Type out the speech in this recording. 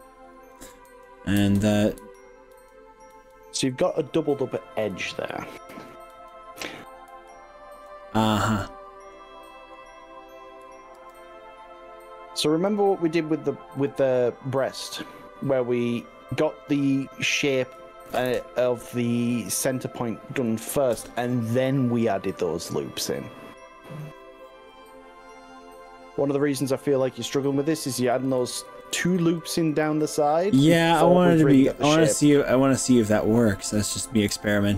And so you've got a doubled up edge there. So remember what we did with the breast, where we got the shape of the center point done first, and then we added those loops in. One of the reasons I feel like you're struggling with this is you're adding those 2 loops in down the side. Yeah, I want to see if that works. That's just me experimenting.